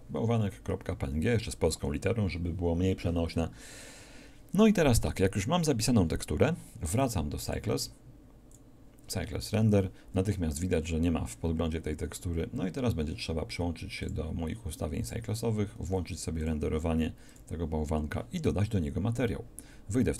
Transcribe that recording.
bałwanek.png, jeszcze z polską literą, żeby było mniej przenośne. No i teraz tak, jak już mam zapisaną teksturę, wracam do Cycles Render, natychmiast widać, że nie ma w podglądzie tej tekstury, no i teraz będzie trzeba przyłączyć się do moich ustawień cyclesowych, włączyć sobie renderowanie tego bałwanka i dodać do niego materiał. Wyjdę w